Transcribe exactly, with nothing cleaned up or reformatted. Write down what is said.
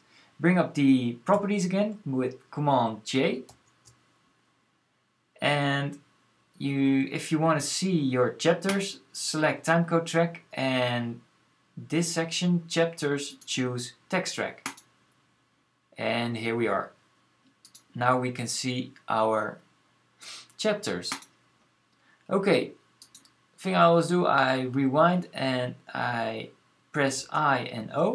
Bring up the properties again with Command J. And you, if you want to see your chapters, select timecode track, and this section, chapters, choose text track. And here we are. Now we can see our chapters. Okay, thing I always do, I rewind and I press I and O.